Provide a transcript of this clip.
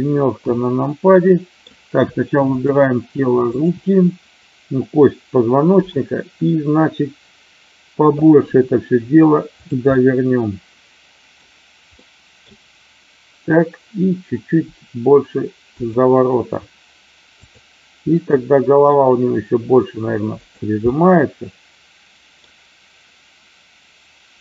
Семерка на нампаде. Так, сначала выбираем тело, руки, кость позвоночника. И, значит, побольше это все дело сюда вернем. Так, и чуть-чуть больше заворота. И тогда голова у него еще больше, наверное, прижимается.